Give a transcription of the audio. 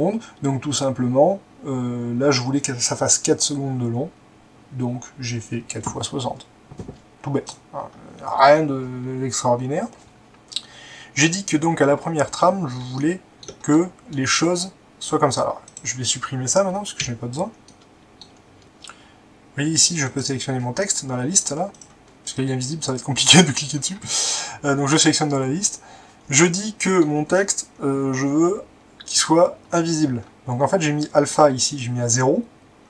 Donc tout simplement, là je voulais que ça fasse 4 secondes de long, donc j'ai fait 4 × 60. Tout bête, rien d'extraordinaire. J'ai dit que donc à la première trame, je voulais que les choses soient comme ça. Alors, je vais supprimer ça maintenant, parce que je n'ai pas besoin. Vous voyez ici, je peux sélectionner mon texte dans la liste, là. Parce qu'il est invisible, ça va être compliqué de cliquer dessus. Donc je sélectionne dans la liste. Je dis que mon texte, je veux qu'il soit invisible. Donc en fait, j'ai mis alpha ici, j'ai mis à 0.